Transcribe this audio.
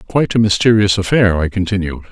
Quite a mysterious affair, I continued.